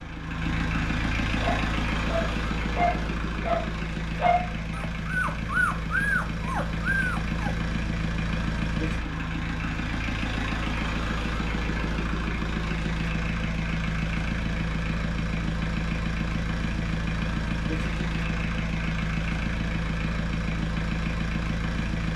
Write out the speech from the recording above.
(no speech)